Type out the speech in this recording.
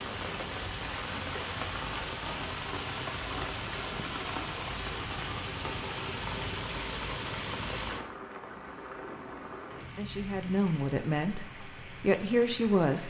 And she had known what it meant. Yet here she was,